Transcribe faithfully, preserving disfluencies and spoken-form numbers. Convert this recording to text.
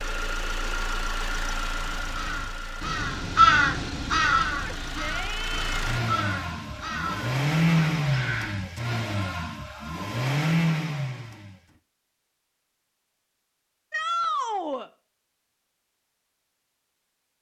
No!